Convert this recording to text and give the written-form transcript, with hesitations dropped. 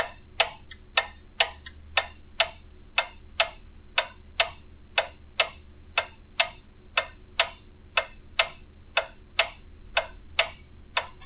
(no speech)